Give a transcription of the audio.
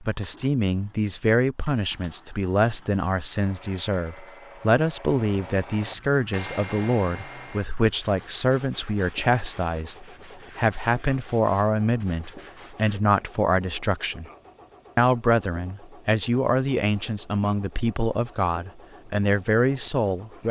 but esteeming these very punishments to be less than our sins deserve, let us believe that these scourges of the Lord, with which like servants we are chastised, have happened for our amendment, and not for our destruction. Now, brethren, as you are the ancients among the people of God, and their very soul